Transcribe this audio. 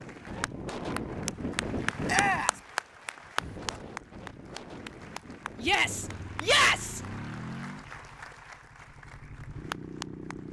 Yes! Yes!